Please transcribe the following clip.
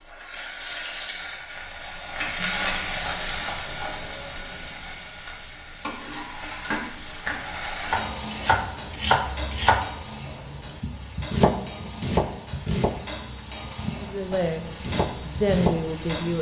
Relax. Then we will give you